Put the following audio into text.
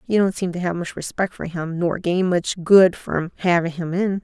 You don't seem to have much respect for him, nor gain much good from having him in.